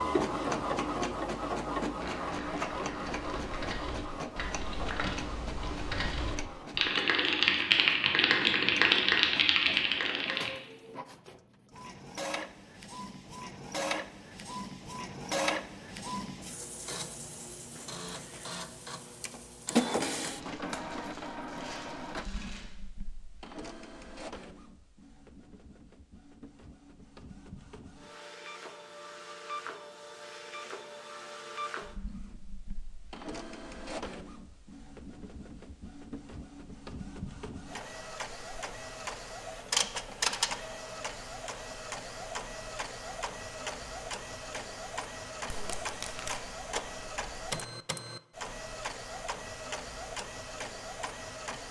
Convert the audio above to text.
(no speech)